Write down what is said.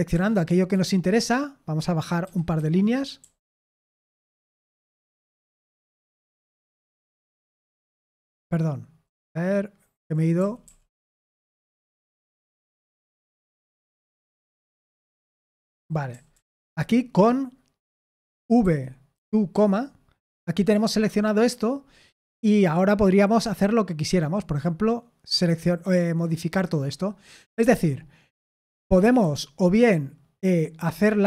Seleccionando aquello que nos interesa, vamos a bajar un par de líneas. Perdón, a ver, que me he ido. Vale, aquí con V, tu, coma, aquí tenemos seleccionado esto y ahora podríamos hacer lo que quisiéramos. Por ejemplo, modificar todo esto. Es decir, podemos o bien hacer